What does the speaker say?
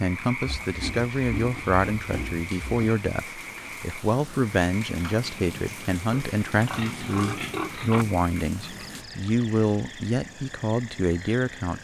encompass the discovery of your fraud and treachery before your death. If wealth, revenge, and just hatred can hunt and track you through your windings, you will yet be called to a dear account